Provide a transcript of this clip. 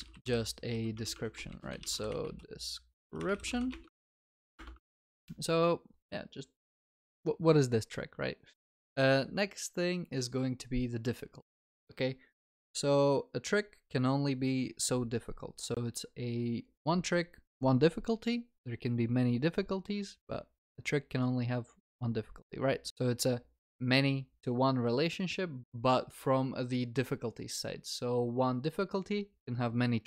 just a description, right? So description. So yeah, just what is this trick, right? Next thing is going to be the difficulty. Okay, so a trick can only be so difficult. So it's a one trick, one difficulty. There can be many difficulties, but a trick can only have one difficulty, right? So it's a many to one relationship, but from the difficulty side. So one difficulty can have many